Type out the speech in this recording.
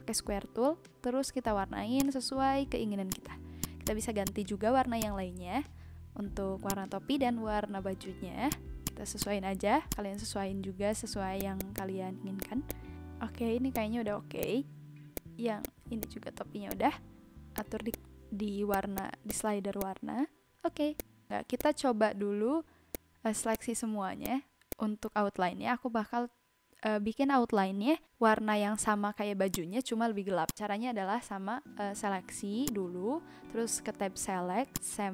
pakai square tool, terus kita warnain sesuai keinginan kita. Kita bisa ganti juga warna yang lainnya untuk warna topi dan warna bajunya. Kita sesuaiin aja, kalian sesuaiin juga sesuai yang kalian inginkan. Oke, ini kayaknya udah oke. Yang ini juga topinya udah. Atur di slider warna. Oke. Nah, kita coba dulu seleksi semuanya. Untuk outline-nya aku bakal bikin outline-nya warna yang sama kayak bajunya, cuma lebih gelap. Caranya adalah sama seleksi dulu, terus ke tab select,